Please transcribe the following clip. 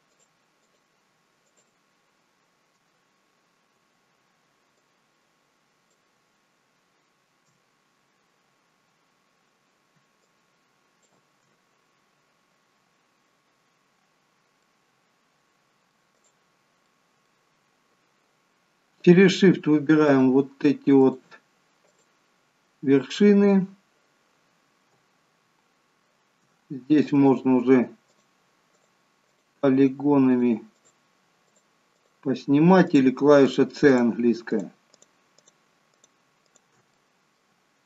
Через Shift выбираем вот эти вот вершины. Здесь можно уже полигонами поснимать, или клавиша C английская.